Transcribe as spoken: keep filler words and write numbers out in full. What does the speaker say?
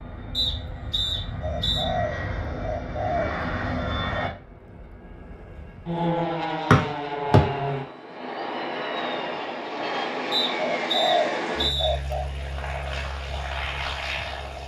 (no speech)